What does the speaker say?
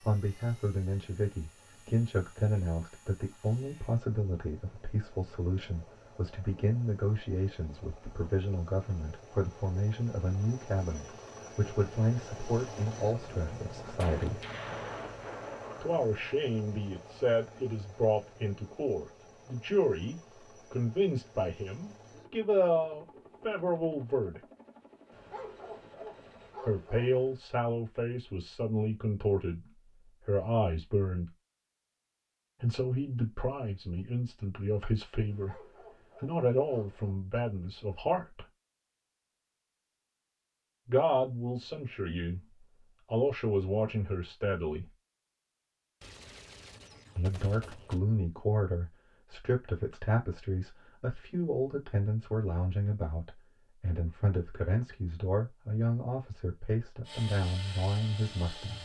On behalf of the Mensheviki, Ginchuk then announced that the only possibility of a peaceful solution was to begin negotiations with the provisional government for the formation of a new cabinet, which would find support in all strata of society. To our shame be it said, it is brought into court. The jury, convinced by him, give a favorable verdict. Her pale, sallow face was suddenly contorted. Her eyes burned. And so he deprives me instantly of his favor, not at all from badness of heart. God will censure you. Alosha was watching her steadily. In a dark, gloomy corridor, stripped of its tapestries, a few old attendants were lounging about, and in front of Kerensky's door a young officer paced up and down, gnawing his mustache.